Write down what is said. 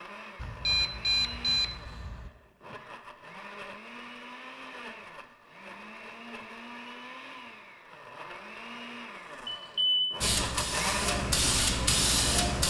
(no speech)